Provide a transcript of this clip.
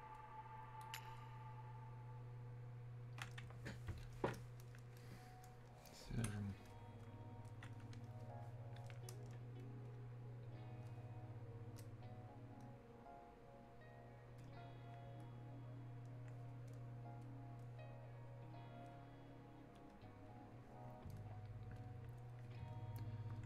(no speech)